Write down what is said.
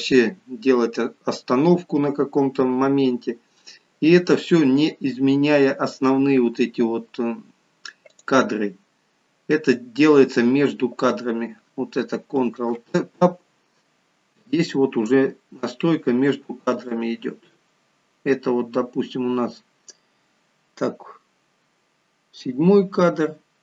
делать остановку на каком-то моменте. И это все не изменяя основные вот эти вот кадры. Это делается между кадрами. Вот это Ctrl-Tab. Здесь вот уже настройка между кадрами идет. Это вот, допустим, у нас так 7-й кадр.